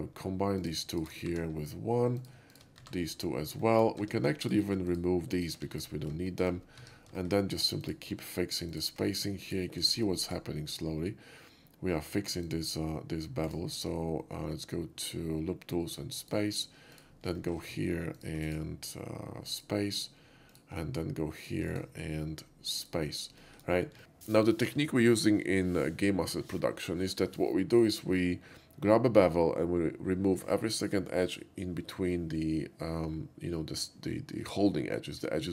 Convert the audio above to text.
combine these two here with 1, these two as well. We can actually even remove these because we don't need them. And then just simply keep fixing the spacing here. You can see what's happening slowly. We are fixing this bevel. So let's go to Loop Tools and Space. Then go here and Space. And then go here and Space, right? Now the technique we're using in game asset production is that what we do is we grab a bevel and we remove every second edge in between the the holding edges, the edges